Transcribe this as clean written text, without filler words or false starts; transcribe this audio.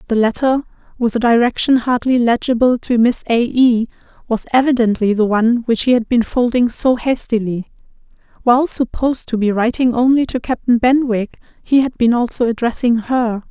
The letter, with a direction hardly legible to Miss A.E., was evidently the one which he had been folding so hastily. While supposed to be writing only to Captain Benwick, he had been also addressing her.